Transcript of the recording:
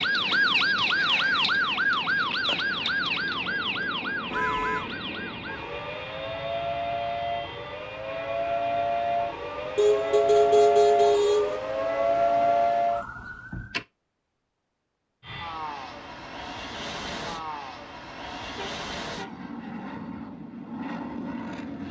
(no speech)